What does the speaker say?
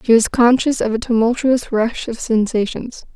He was conscious of a tumultuous rush of sensations.